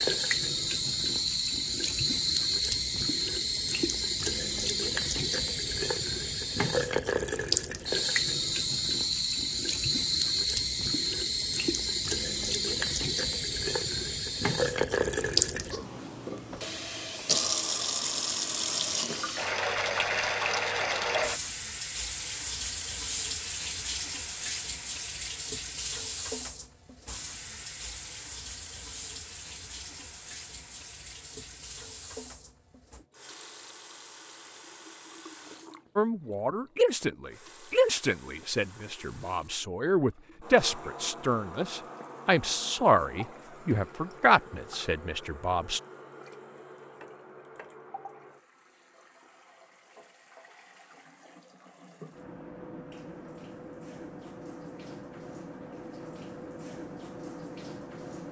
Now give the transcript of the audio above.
Water instantly, said Mr. Bob Sawyer with desperate sternness. I'm sorry you have forgotten it, said Mr. Bob Sawyer.